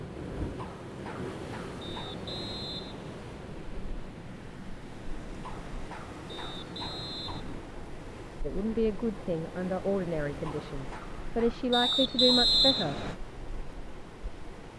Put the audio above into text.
It wouldn't be a good thing under ordinary conditions, but is she likely to do much better?